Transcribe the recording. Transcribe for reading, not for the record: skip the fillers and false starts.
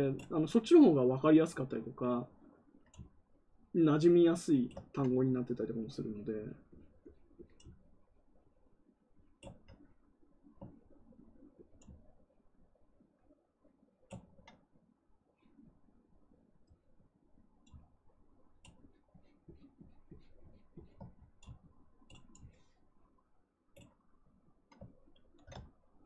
そっちの方が分かりやすかったりとか、馴染みやすい単語になってたりもするので、